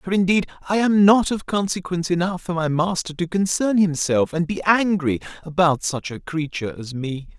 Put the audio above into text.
For indeed I am not of consequence enough for my master to concern himself and be angry about such a creature as me.